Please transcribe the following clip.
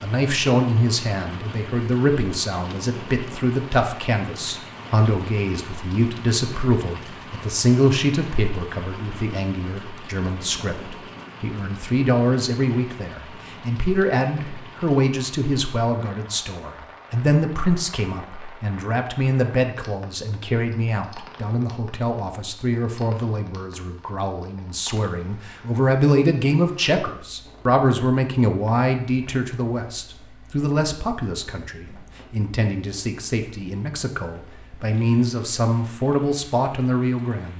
A knife shone in his hand. They heard the ripping sound as it bit through the tough canvas. Hondo gazed with mute disapproval at the single sheet of paper covered with the angular German script. He earned $3 every week there, and Peter added her wages to his well-guarded store. And then the prince came up and wrapped me in the bedclothes and carried me out. Down in the hotel office, 3 or 4 of the laborers were growling and swearing over a belated game of checkers. Robbers were making a wide detour to the west, through the less populous country, intending to seek safety in Mexico by means of some fordable spot on the Rio Grande.